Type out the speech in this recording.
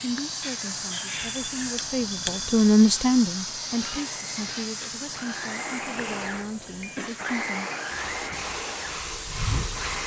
In these circumstances, everything was favourable to an understanding, and peace was concluded at Westminster until the Royal Mounting of 1670.